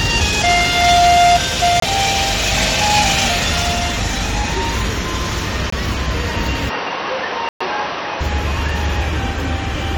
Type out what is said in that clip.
(no speech)